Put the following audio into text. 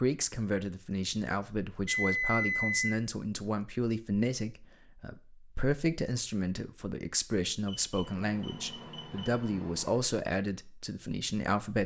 Greeks converted the Phoenician alphabet, which was partly consonantal, into one purely phonetic, a perfect instrument for the expression of spoken language. The W was also added to the Phoenician alphabet